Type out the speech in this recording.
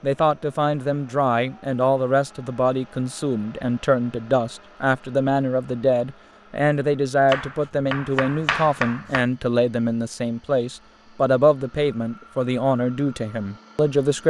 They thought to find them dry, and all the rest of the body consumed and turned to dust, after the manner of the dead, and they desired to put them into a new coffin, and to lay them in the same place, but above the pavement, for the honor due to him. Knowledge of the Scriptures.